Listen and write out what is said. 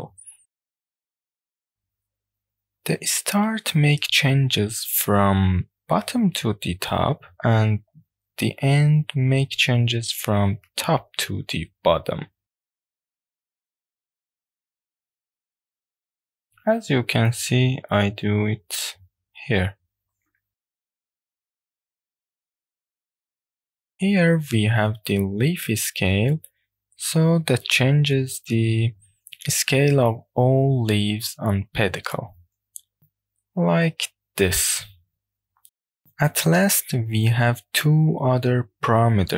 The start make changes from bottom to the top, and the end make changes from top to the bottom. As you can see, I do it here. Here we have the leafy scale, so that changes the scale of all leaves on pedicle, like this. At last, we have two other parameters.